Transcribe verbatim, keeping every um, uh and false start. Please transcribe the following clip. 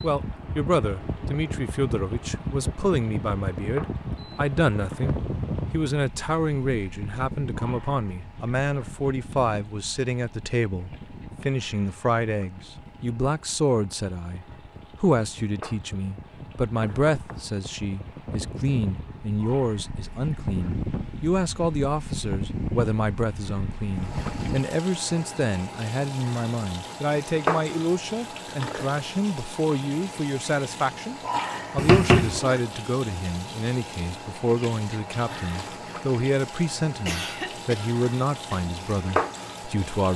Well, your brother, Dmitri Fyodorovich, was pulling me by my beard. I'd done nothing. He was in a towering rage and happened to come upon me. A man of forty-five was sitting at the table, finishing the fried eggs. You black sword, said I. Who asked you to teach me? But my breath, says she, is clean, and yours is unclean. You ask all the officers whether my breath is unclean. And ever since then, I had it in my mind. Did I take my Ilyusha and thrash him before you for your satisfaction? Alyosha decided to go to him, in any case, before going to the captain, though he had a presentiment that he would not find his brother, due to our